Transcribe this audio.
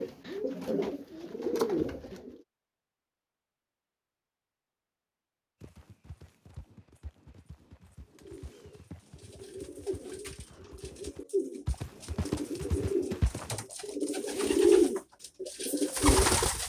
(no speech)